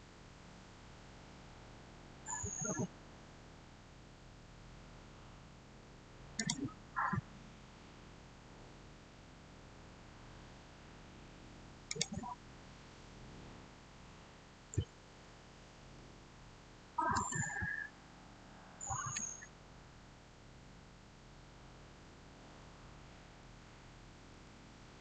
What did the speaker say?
(no speech)